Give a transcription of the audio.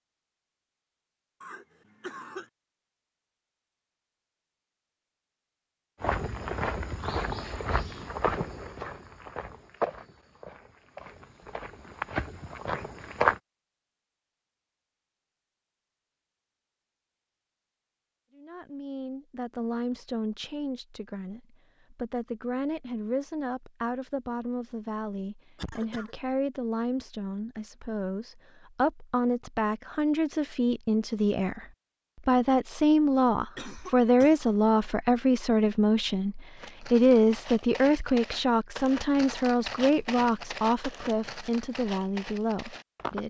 I do not mean that the limestone changed to granite, but that the granite had risen up out of the bottom of the valley, and had carried the limestone, I suppose, up on its back hundreds of feet into the air. By that same law, for there is a law for every sort of motion, it is that the earthquake shock sometimes hurls great rocks off a cliff into the valley below.